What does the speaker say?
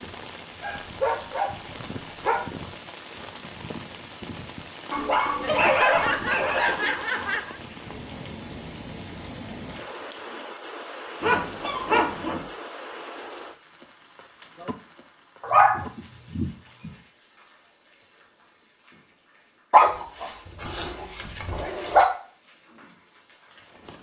(no speech)